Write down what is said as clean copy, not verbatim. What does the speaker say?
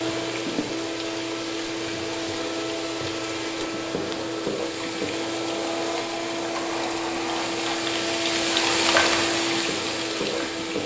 (no speech)